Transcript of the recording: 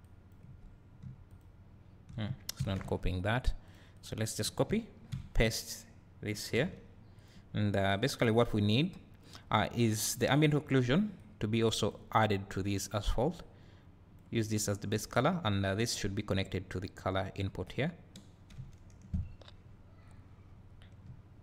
It's not copying that, so let's just copy paste this here. And basically what we need is the ambient occlusion to be also added to this asphalt. Use this as the base color, and this should be connected to the color input here.